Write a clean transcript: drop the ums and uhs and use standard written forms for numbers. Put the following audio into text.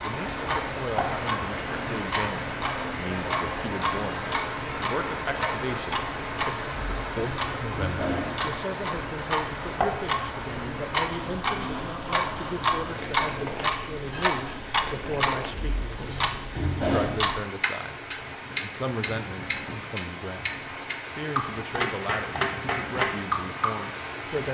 the soil having been quickly examined means of repeated boring. The work of excavation is fixed with a cold remedy. The servant has been told to put your things to me, but when you enter, does not like to give orders that have been actually moved before my speaking to you. Struggling turned aside, and some resentment from the ground. Fearing to betray the latter, he took refuge in the corner.